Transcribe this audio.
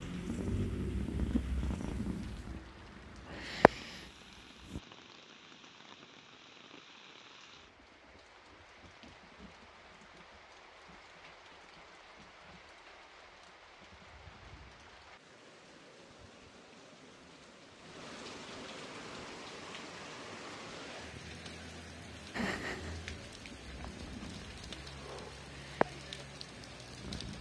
(no speech)